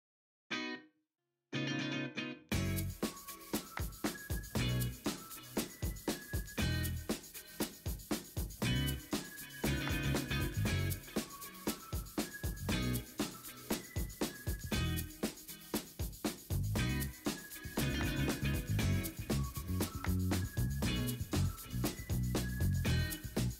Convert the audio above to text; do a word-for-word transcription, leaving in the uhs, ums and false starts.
(no speech)